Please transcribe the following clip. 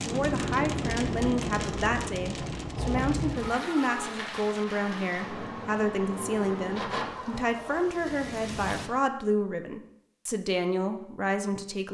wore the high-crowned linen cap of that day, surmounting her lovely masses of golden brown hair, rather than concealing them, and tied firm to her head by a broad blue ribbon, said Daniel, rising to take